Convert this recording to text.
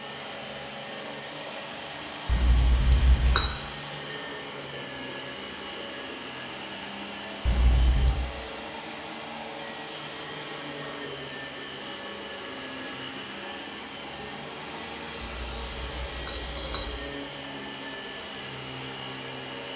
(no speech)